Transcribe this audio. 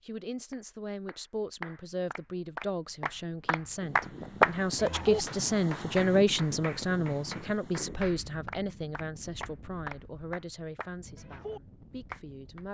He would instance the way in which sportsmen preserve the breed of dogs who have shown keen scent, and how such gifts descend for generations amongst animals who cannot be supposed to have anything of ancestral pride or hereditary fancies about them. Speak for you to